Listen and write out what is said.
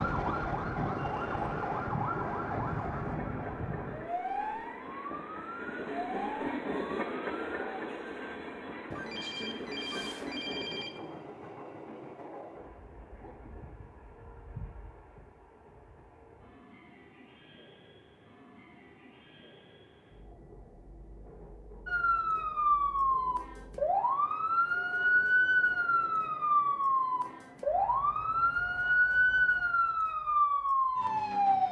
(no speech)